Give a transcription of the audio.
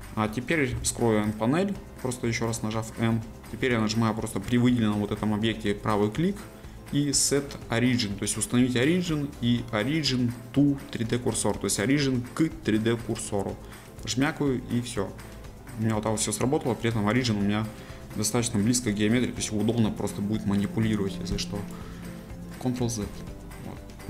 А теперь скрою панель, просто еще раз нажав M. Теперь я нажимаю просто при выделенном вот этом объекте правый клик и Set Origin, то есть установить Origin и Origin to 3D курсор, то есть Origin к 3D курсору. Жмякаю и все. У меня вот так вот все сработало, при этом Origin у меня достаточно близко к геометрии, то есть удобно просто будет манипулировать, если что. Ctrl-Z. Вот.